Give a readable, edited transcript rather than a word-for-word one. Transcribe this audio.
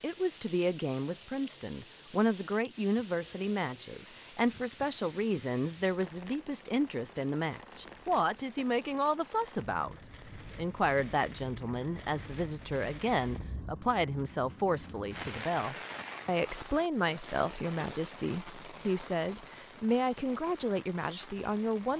It was to be a game with Princeton, one of the great university matches, and for special reasons, there was the deepest interest in the match. "What is he making all the fuss about?" inquired that gentleman as the visitor again applied himself forcefully to the bell. "I explain myself, Your Majesty," he said. "May I congratulate Your Majesty on your